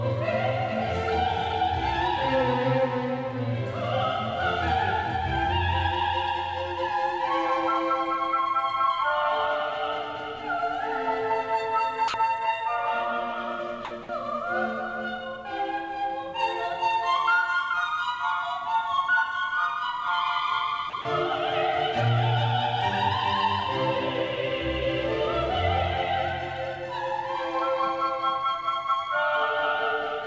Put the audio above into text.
(no speech)